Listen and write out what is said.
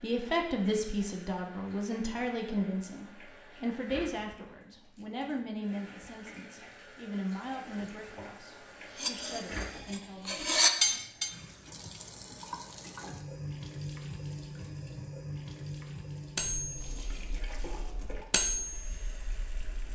The effect of this piece of doggerel was entirely convincing, and for days afterwards, whenever Minnie met the Simpsons, even a mile from the brick house, she shuddered and held her breath.